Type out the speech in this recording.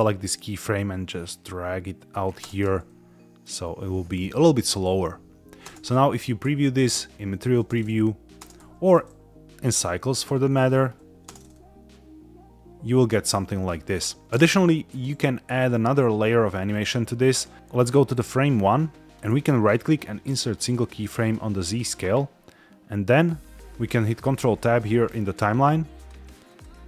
select this keyframe and just drag it out here, so it will be a little bit slower. So now if you preview this in Material Preview or in Cycles for the matter, you will get something like this. Additionally, you can add another layer of animation to this. Let's go to the frame 1 and we can right click and insert single keyframe on the Z scale, and then we can hit Ctrl Tab here in the timeline